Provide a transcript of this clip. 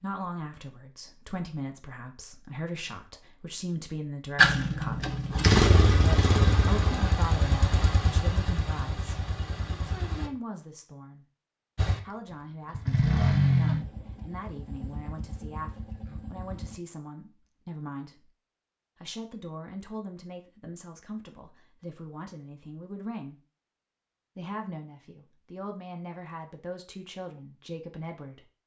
Not long afterwards, 20 minutes perhaps, I heard a shot, which seemed to be in the direction of the cottage. But I looked at my father-in-law, and she gave me surprise. What sort of man was this Thorn? Hallijohn had asked me to go out with him, and that evening, when I went to see someone, never mind. I shut the door and told them to make themselves comfortable, that if we wanted anything we would ring. They have no nephew. The old man never had but those 2 children, Jacob and Edward.